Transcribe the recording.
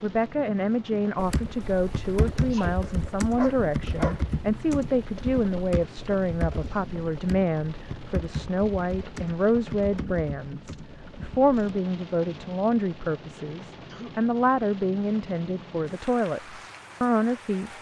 Rebecca and Emma Jane offered to go 2 or 3 miles in some one direction and see what they could do in the way of stirring up a popular demand for the Snow White and Rose Red brands, the former being devoted to laundry purposes and the latter being intended for the toilet. On her feet,